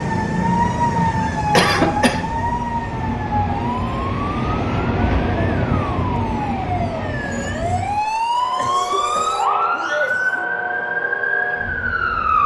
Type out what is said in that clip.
(no speech)